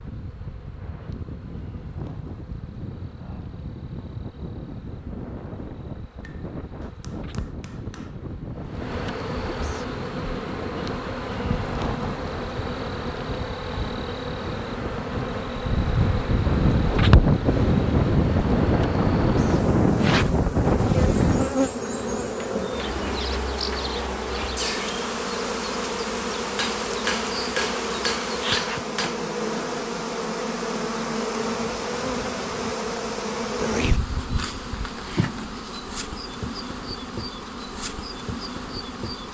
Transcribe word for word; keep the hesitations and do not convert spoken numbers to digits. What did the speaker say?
(no speech)